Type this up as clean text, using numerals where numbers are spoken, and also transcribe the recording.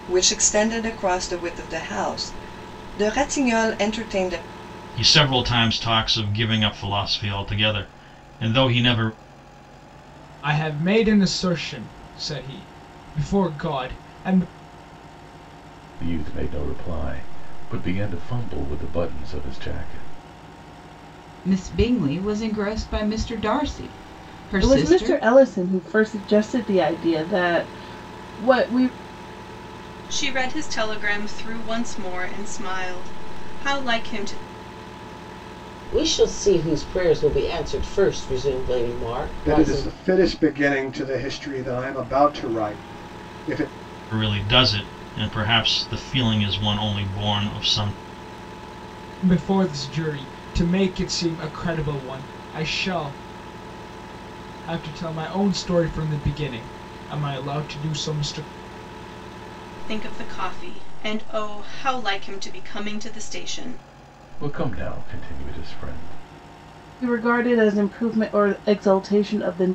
which extended across the width of the house. De Ratignolles entertained a... He several times talks of giving up philosophy altogether, and though he never... I have made an assertion, said he, before God, and... The youth made no reply, but began to fumble with the buttons of his jacket. Miss Bingley was engrossed by Mr. Darcy. It was Mr. Ellison who first suggested the idea that She read his telegram through once more and smiled. How like him to... We shall see whose prayers will be answered first, resumed Lady Mar. That is the fittest beginning to the history that I am about to write. If it really does it, and perhaps the feeling is one only born of some... Before this jury, to make it seem a credible one, I shall have to tell my own story from the beginning. Am I allowed to do so, Mr. Think of the coffee, and oh, how like him to be coming to the station. Well, come now, continued his friend. He regarded as improvement or exaltation of the